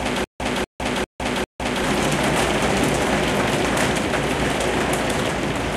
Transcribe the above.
(no speech)